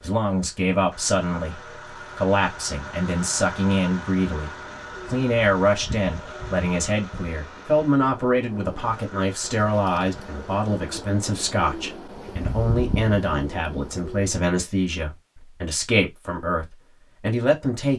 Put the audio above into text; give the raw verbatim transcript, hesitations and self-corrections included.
His lungs gave up suddenly, collapsing and then sucking in greedily. Clean air rushed in, letting his head clear. Feldman operated with a pocket knife sterilized and a bottle of expensive scotch, and only anodyne tablets in place of anesthesia, and escape from Earth, and he let them take